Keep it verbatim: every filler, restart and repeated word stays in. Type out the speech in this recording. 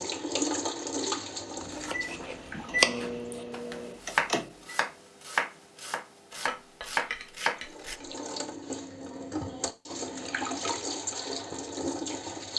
(no speech)